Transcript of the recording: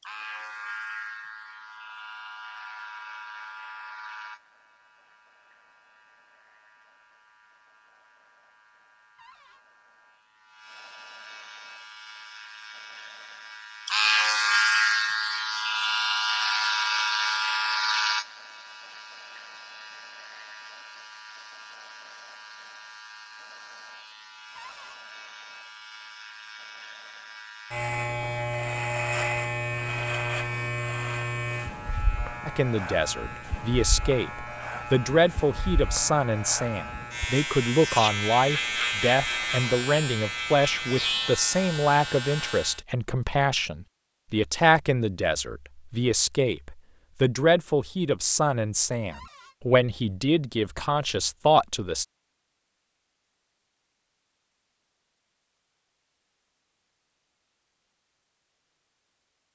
Back in the desert, the escape, the dreadful heat of sun and sand, they could look on life, death, and the rending of flesh with the same lack of interest and compassion. The attack in the desert, the escape, the dreadful heat of sun and sand. When he did give conscious thought to this,